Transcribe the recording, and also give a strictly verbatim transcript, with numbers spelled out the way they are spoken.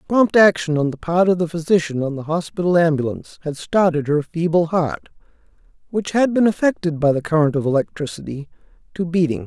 Prompt action on the part of the physician on the hospital ambulance had started her feeble heart, which had been affected by the current of electricity, to beating.